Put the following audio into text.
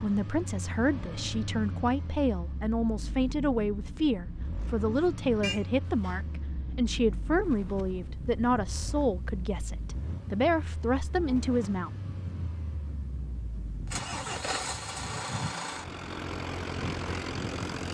When the princess heard this, she turned quite pale and almost fainted away with fear, for the little tailor had hit the mark, and she had firmly believed that not a soul could guess it. The bear thrust them into his mouth.